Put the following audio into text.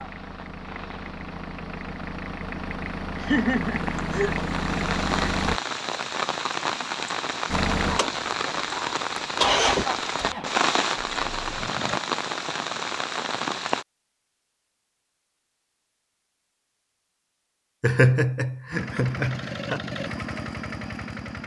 (no speech)